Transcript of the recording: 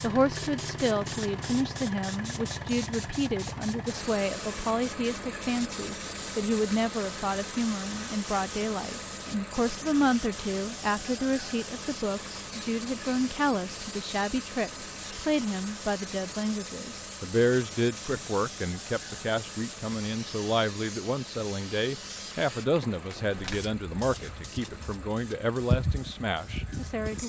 The horse stood still till he had finished the hymn, which Jude repeated under the sway of a polytheistic fancy that he would never have thought of humoring in broad daylight. In the course of a month or two after the receipt of the books, Jude had grown callous to the shabby tricks played him by the dead languages. The bears did quick work, and kept the cash wheat coming in so lively that one settling day half a dozen of us had to get under the market to keep it from going to everlasting smash.